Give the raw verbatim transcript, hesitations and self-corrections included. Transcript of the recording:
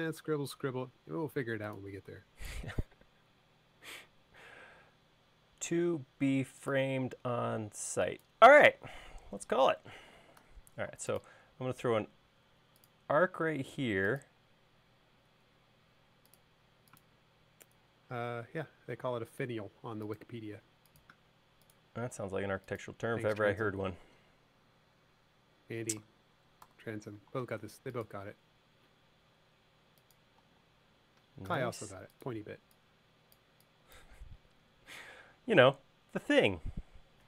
Eh, scribble, scribble. We'll figure it out when we get there. To be framed on site. All right, let's call it. All right, so I'm going to throw an arc right here. Uh, yeah, they call it a finial on the Wikipedia. That sounds like an architectural term Thanks, if ever Transom. I heard one. Andy, Transom, both got this. They both got it. Nice. Kai also got it. Pointy bit. You know, the thing.